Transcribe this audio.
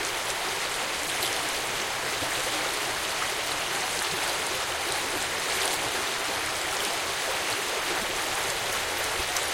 (no speech)